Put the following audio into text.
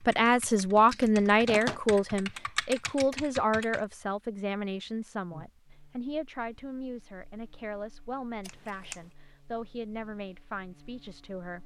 But as his walk in the night air cooled him, it cooled his ardor of self-examination somewhat, and he had tried to amuse her in a careless, well-meant fashion, though he had never made fine speeches to her.